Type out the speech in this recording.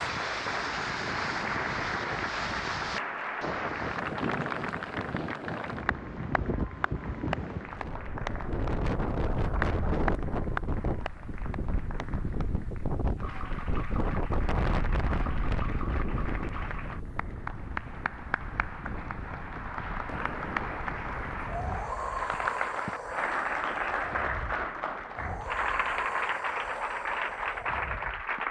(no speech)